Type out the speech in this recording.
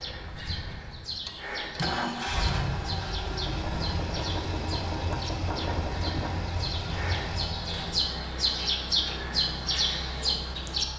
(no speech)